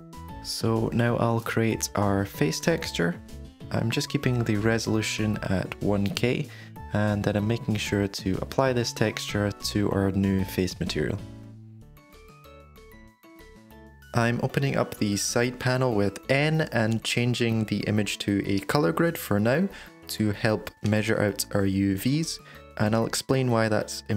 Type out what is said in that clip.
So now I'll create our face texture. I'm just keeping the resolution at 1K, and then I'm making sure to apply this texture to our new face material. I'm opening up the side panel with N and changing the image to a color grid for now to help measure out our UVs, and I'll explain why that's important.